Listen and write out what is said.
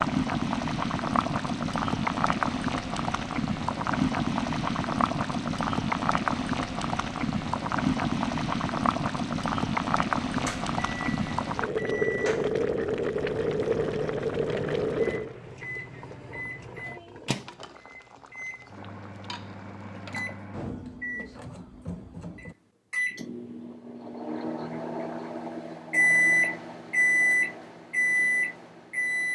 (no speech)